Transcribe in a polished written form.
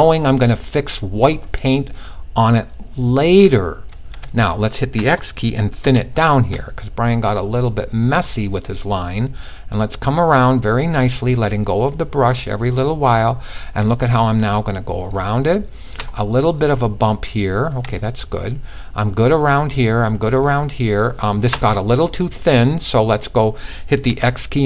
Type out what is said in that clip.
knowing I'm going to fix white paint on it later. Now let's hit the X key and thin it down here, because Brian got a little bit messy with his line. And let's come around very nicely, letting go of the brush every little while, and look at how I'm now going to go around it. A little bit of a bump here. Okay, that's good. I'm good around here. I'm good around here. This got a little too thin, so let's go hit the X key